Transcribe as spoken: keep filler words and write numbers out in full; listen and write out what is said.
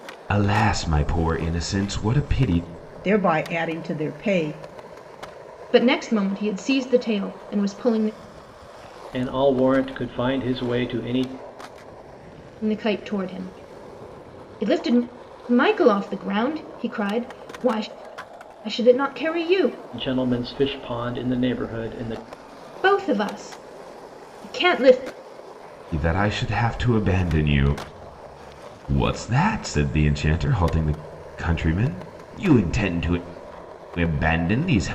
Alas, my poor innocents, what a pity, thereby adding to their pay. But next moment he had seized the tail and was pulling the and all warrant could find his way to any the kite toward him. It lifted Michael off the ground, he cried. Why, why should it not carry you? A gentleman's fish pond in the neighborhood in the both of us. You can't lift that I should have to abandon you. What's that? Said the enchanter, halting the countryman. You intend to abandon these